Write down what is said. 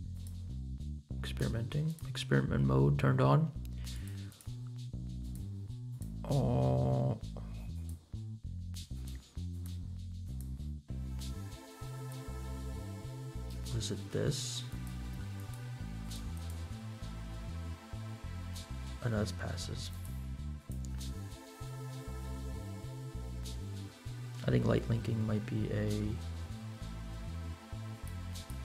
Experimenting. Experiment mode turned on. Oh. Was it this? Oh no, it's passes. I think light linking might be a